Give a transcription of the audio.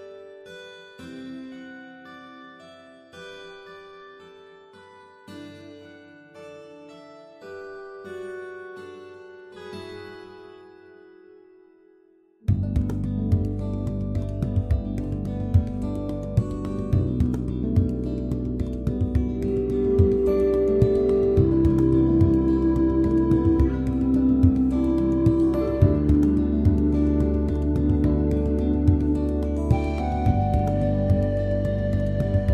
(no speech)